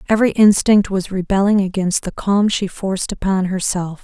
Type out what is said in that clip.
Every instinct was rebelling against the calm she forced upon herself.